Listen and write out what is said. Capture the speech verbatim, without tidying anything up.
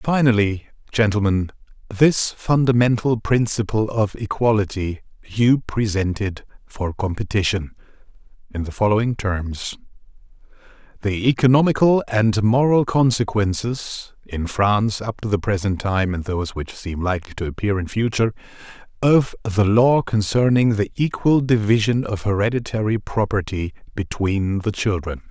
Finally, gentlemen, this fundamental principle of equality you presented for competition in the following terms. The economical and moral consequences, in France up to the present time and those which seem likely to appear in future, of the law concerning the equal division of hereditary property between the children.